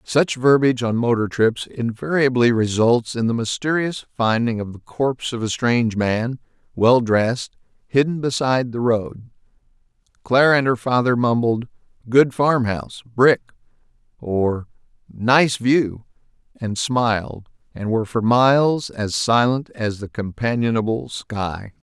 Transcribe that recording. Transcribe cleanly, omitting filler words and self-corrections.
Such verbiage on motor trips invariably results in the mysterious finding of the corpse of a strange man, well-dressed, hidden beside the road. Claire and her father mumbled, "Good farmhouse, brick," or "Nice view," and smiled, and were for miles as silent as the companionable sky.